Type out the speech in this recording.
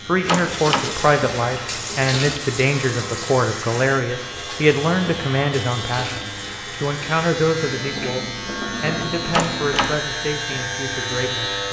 free intercourse of private life, and amidst the dangers of the court of Galerius, he had learned to command his own passions, to encounter those of his equals, and to depend for his present safety and future greatness